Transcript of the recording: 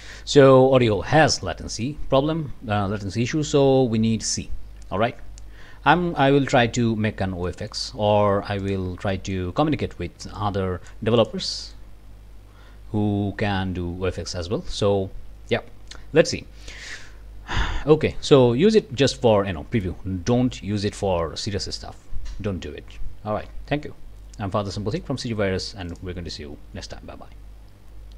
So audio has latency issue, so we need C. All right, I will try to make an OFX, or I will try to communicate with other developers who can do OFX as well. So yeah, let's see. Okay, so use it just for preview. Don't use it for serious stuff. Don't do it. All right, thank you. I'm Father Simple Thing from CG Virus, and we're going to see you next time. Bye bye.